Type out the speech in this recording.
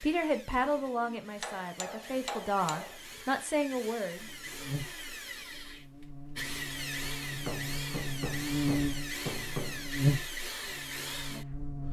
Peter had paddled along at my side like a faithful dog, not saying a word.